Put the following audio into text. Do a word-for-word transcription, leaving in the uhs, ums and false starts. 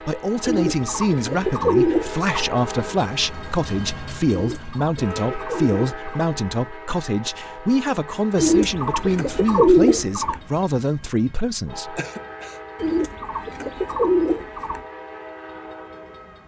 By alternating scenes rapidly, flash after flash, cottage, field, mountaintop, field, mountaintop, cottage, we have a conversation between three places rather than three persons.